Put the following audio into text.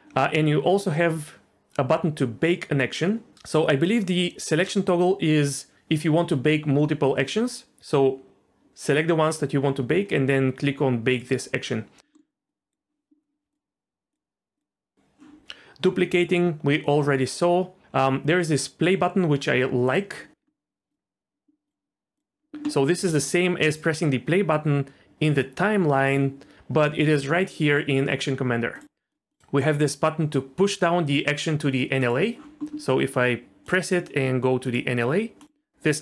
And you also have a button to bake an action. So I believe the selection toggle is if you want to bake multiple actions. So select the ones that you want to bake and then click on bake this action. Duplicating, we already saw. There is this play button, which I like. So this is the same as pressing the play button in the timeline, but it is right here in Action Commander. We have this button to push down the action to the NLA. So if I press it and go to the NLA, this